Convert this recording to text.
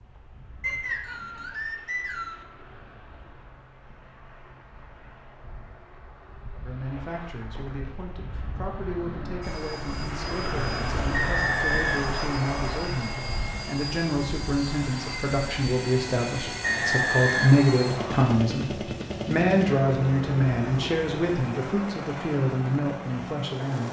Manufacturers will be appointed. Property will be taken away from key stakeholders and entrusted to laborers who are not resolving, and a general superintendence of production will be established, so-called negative communism. Man draws near to man and shares with him the fruits of the field and the milk and the flesh of animals.